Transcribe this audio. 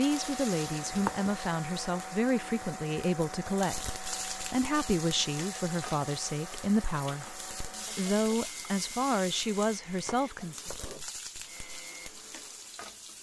These were the ladies whom Emma found herself very frequently able to collect, and happy was she, for her father's sake, in the power, though, as far as she was herself concerned,